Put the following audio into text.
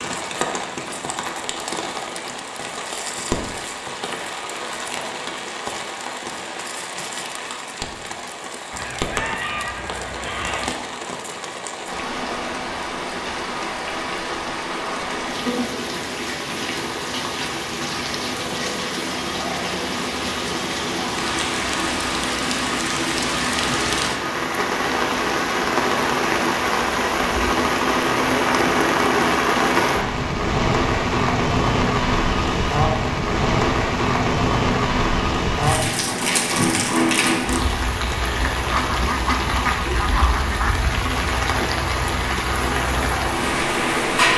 (no speech)